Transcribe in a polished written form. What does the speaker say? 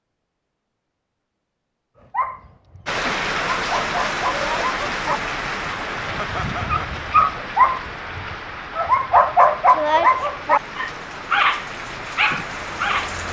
Let's